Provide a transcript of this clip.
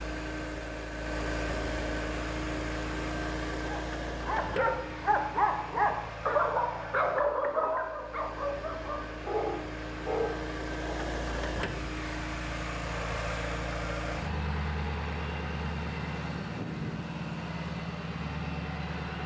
(no speech)